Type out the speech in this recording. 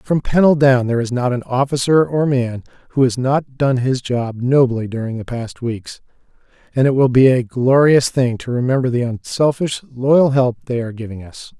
From Pennell down, there is not an officer or man who has not done his job nobly during the past weeks, and it will be a glorious thing to remember the unselfish, loyal help they are giving us.